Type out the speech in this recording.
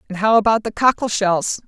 And how about the cockle shells?